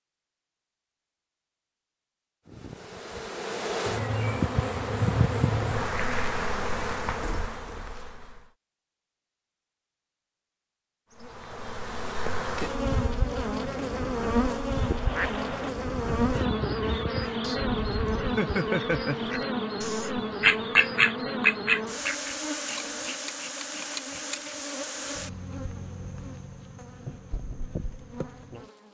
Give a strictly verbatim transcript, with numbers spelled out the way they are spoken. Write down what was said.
(no speech)